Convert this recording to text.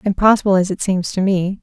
impossible as it seems to me,